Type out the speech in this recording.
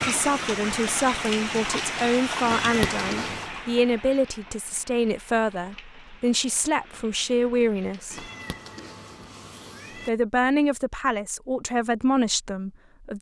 He suffered until suffering brought its own far anodyne, the inability to sustain it further. Then she slept from sheer weariness. Though the burning of the palace ought to have admonished them of